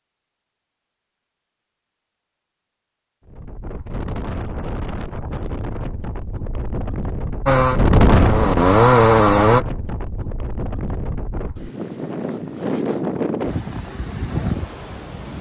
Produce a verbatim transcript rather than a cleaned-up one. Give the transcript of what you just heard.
(no speech)